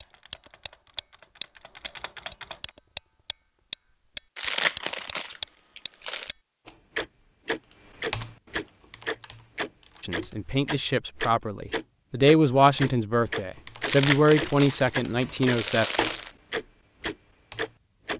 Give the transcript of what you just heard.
And paint the ships properly. The day was Washington's birthday, February 22, 1907.